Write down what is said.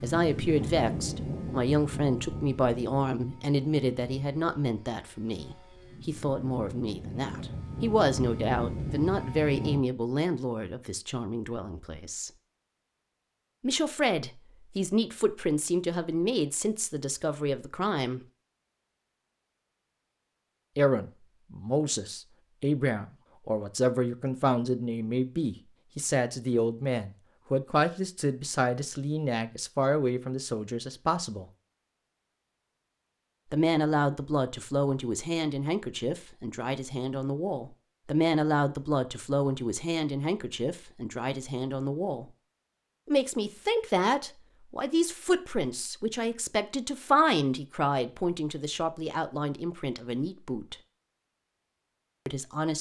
As I appeared vexed, my young friend took me by the arm and admitted that he had not meant that for me. He thought more of me than that. He was, no doubt, the not very amiable landlord of this charming dwelling place. Monsieur Fred, these neat footprints seem to have been made since the discovery of the crime. Aaron, Moses, Abraham, or whatever your confounded name may be, he said to the old man, who had quietly stood beside his lean nag as far away from the soldiers as possible. The man allowed the blood to flow into his hand and handkerchief and dried his hand on the wall. The man allowed the blood to flow into his hand and handkerchief and dried his hand on the wall. Makes me think that. Why, these footprints, which I expected to find, he cried, pointing to the sharply outlined imprint of a neat boot. His honest